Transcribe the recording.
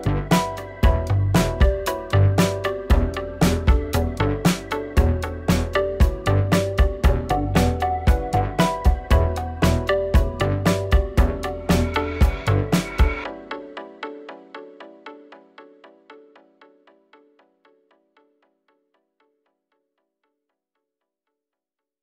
(no speech)